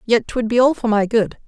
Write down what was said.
Yet 'twould be all for my good,